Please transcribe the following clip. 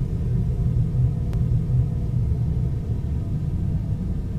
(no speech)